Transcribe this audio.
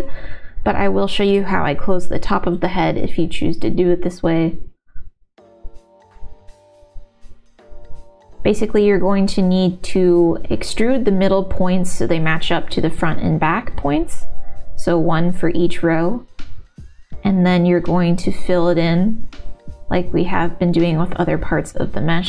but I will show you how I close the top of the head if you choose to do it this way. Basically, you're going to need to extrude the middle points so they match up to the front and back points. So one for each row. And then you're going to fill it in like we have been doing with other parts of the mesh.